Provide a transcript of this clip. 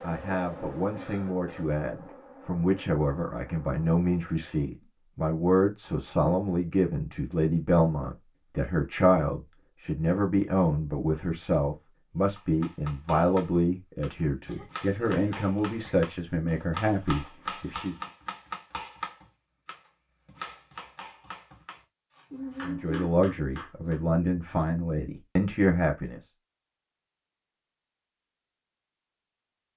I have but one thing more to add, from which, however, I can by no means recede. My word, so solemnly given to Lady Belmont, that her child should never be owned but with herself, must be inviolably adhered to. Yet her income will be such as may make her happy if she enjoy the luxury of a London fine lady. Into your happiness.